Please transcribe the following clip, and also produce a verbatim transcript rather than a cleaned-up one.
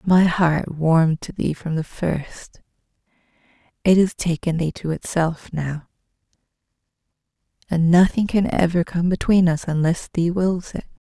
My heart warmed to thee from the first. It has taken thee to itself now, and nothing can ever come between us unless thee wills it.